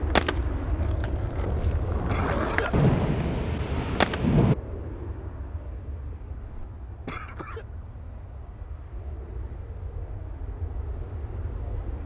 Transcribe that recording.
(no speech)